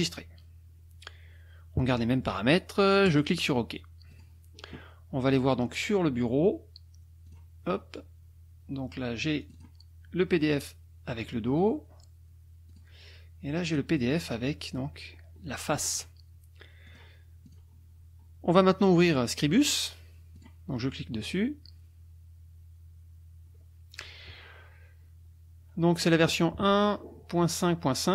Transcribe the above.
enregistrer. On garde les mêmes paramètres, je clique sur OK. On va aller voir donc sur le bureau. Hop. Donc là j'ai le PDF avec le dos. Et là j'ai le PDF avec donc la face. On va maintenant ouvrir Scribus. Donc je clique dessus. Donc c'est la version 1.5.5.